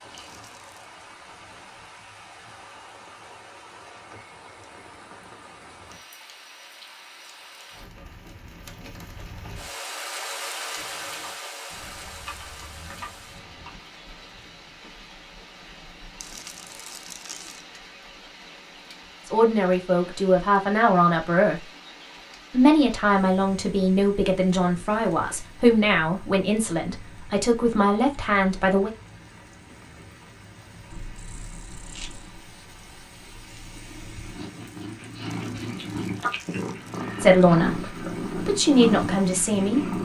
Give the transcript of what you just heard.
Ordinary folk do have half an hour on upper earth. Many a time I longed to be no bigger than John Fry was, whom now, when insolent, I took with my left hand by the waist. Said Lorna, but you need not come to see me.